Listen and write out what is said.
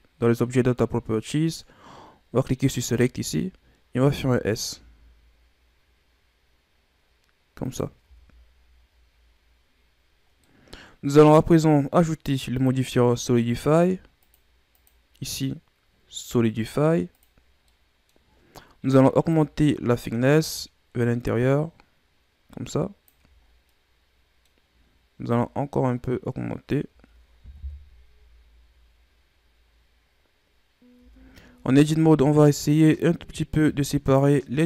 dans les objets Data Properties, on va cliquer sur Select ici, et on va faire un S. Comme ça. Nous allons à présent ajouter le modifier Solidify. Ici, Solidify. Nous allons augmenter la thickness vers l'intérieur. Comme ça. Nous allons encore un peu augmenter. En Edit Mode, on va essayer un tout petit peu de séparer les